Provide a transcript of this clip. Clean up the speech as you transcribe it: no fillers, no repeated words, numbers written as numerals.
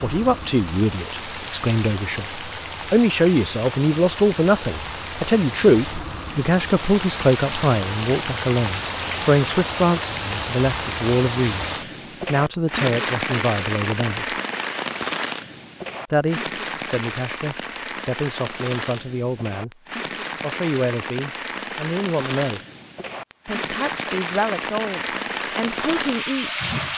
"What are you up to, you idiot?" exclaimed Overshot. "Only show yourself and you've lost all for nothing. I tell you true." Lukashka pulled his cloak up higher and walked back alone, throwing swift glances to the left of the wall of reeds, now to the Teyat rushing by below the bank. "Daddy," said Lukashka, stepping softly in front of the old man, "I'll show you where they've been. I really want to know." "Has touched these relics old, and poking each,